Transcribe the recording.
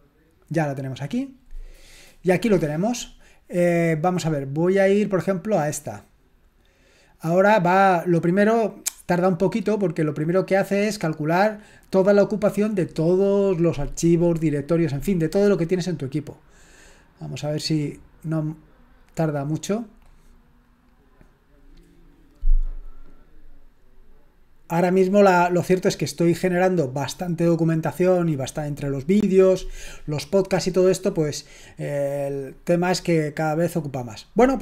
Ya lo tenemos aquí. Y aquí lo tenemos. Vamos a ver, voy a ir, por ejemplo, a esta. Ahora va, lo primero, tarda un poquito porque lo primero que hace es calcular toda la ocupación de todos los archivos, directorios, en fin, de todo lo que tienes en tu equipo. Vamos a ver si no tarda mucho. Ahora mismo lo cierto es que estoy generando bastante documentación y bastante entre los vídeos, los podcasts y todo esto, pues el tema es que cada vez ocupa más. Bueno,